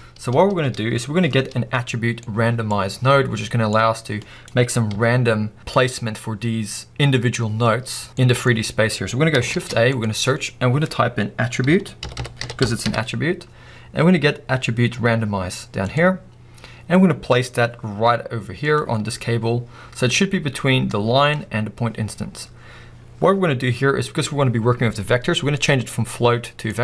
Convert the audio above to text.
So what we're going to do is we're going to get an attribute randomized node, which is going to allow us to make some random placement for these individual nodes in the 3D space here. So we're going to go Shift A, we're going to search, and we're going to type in attribute, because it's an attribute. And we're going to get attribute randomized down here. And we're going to place that right over here on this cable. So it should be between the line and the point instance. What we're going to do here is, because we want to be working with the vectors, we're going to change it from float to vector.